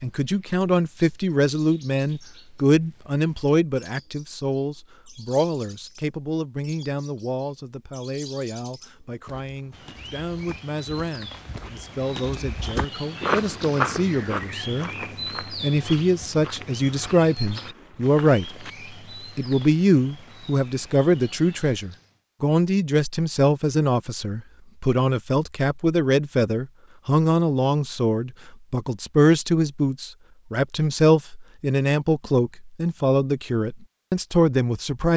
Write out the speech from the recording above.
And could you count on 50 resolute men, good, unemployed but active souls, brawlers capable of bringing down the walls of the Palais Royal by crying, "Down with Mazarin," as fell those at Jericho? Let us go and see your brother, sir, and if he is such as you describe him, you are right. It will be you who have discovered the true treasure. Gondy dressed himself as an officer, put on a felt cap with a red feather, hung on a long sword, buckled spurs to his boots, wrapped himself in an ample cloak, and followed the curate, and toward them with surprising